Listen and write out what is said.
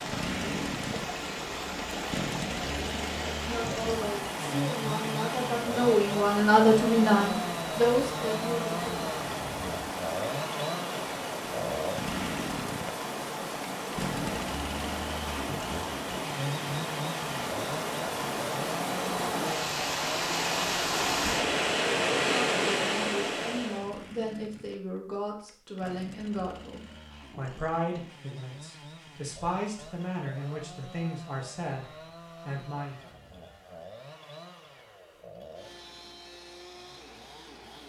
Another 29. Those anymore than if they were gods dwelling in godhood. My pride, he writes, despised the manner in which the things are said and might.